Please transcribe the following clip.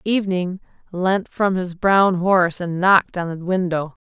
evening, leant from his brown horse and knocked on the window.